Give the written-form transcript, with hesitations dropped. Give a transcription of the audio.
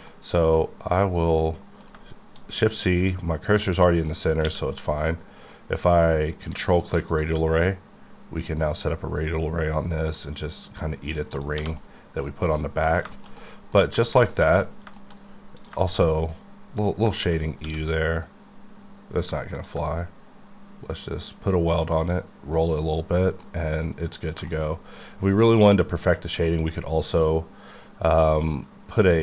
So I will Shift C, my cursor is already in the center, so it's fine. If I control click radial array, we can now set up a radial array on this and just kind of edit the ring that we put on the back. But just like that, also little shading U there. That's not going to fly. Let's just put a weld on it, roll it a little bit, and it's good to go. If we really wanted to perfect the shading, we could also put a